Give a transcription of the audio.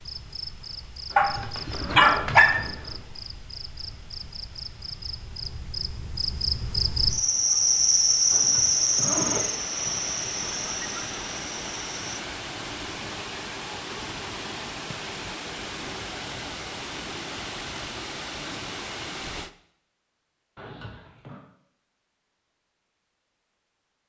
(no speech)